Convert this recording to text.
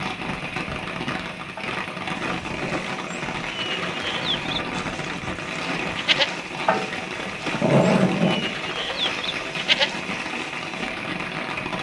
(no speech)